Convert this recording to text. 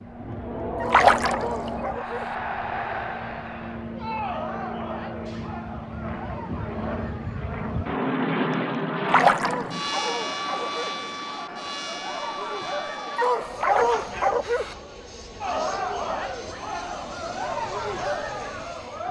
(no speech)